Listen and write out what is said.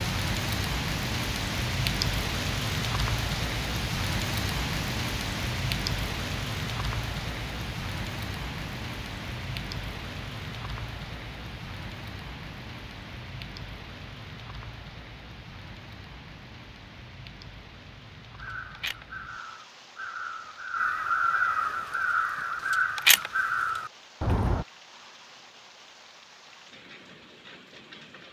(no speech)